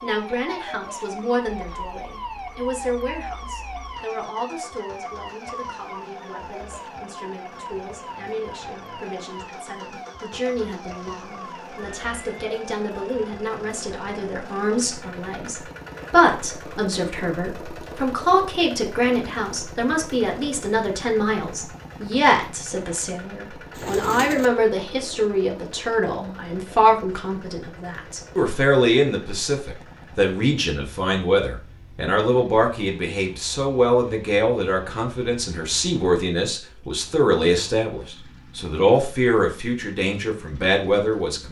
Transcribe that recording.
Now Granite House was more than their dwelling. It was their warehouse. There were all the stores belonging to the colony, weapons, instruments, tools, ammunition, provisions, etc. The journey had been long, and the task of getting down the balloon had not rested either their arms or legs. But, observed Herbert, from Claw Cave to Granite House, there must be at least another 10 miles. Yet, said the sailor, when I remember the history of the turtle, I am far from confident of that. We're fairly in the Pacific, the region of fine weather, and our little barkie had behaved so well in the gale that our confidence in her seaworthiness was thoroughly established, so that all fear of future danger from bad weather was